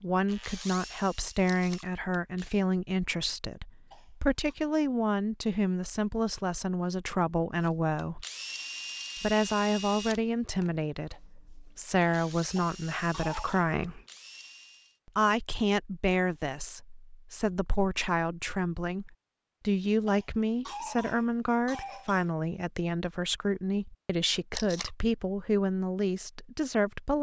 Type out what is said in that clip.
one could not help staring at her and feeling interested, particularly one to whom the simplest lesson was a trouble and a woe. But as I have already intimated, Sarah was not in the habit of crying. "I can't bear this," said the poor child, trembling. "Do you like me?" said Ermengarde, finally, at the end of her scrutiny, as she could to people who in the least deserved politeness.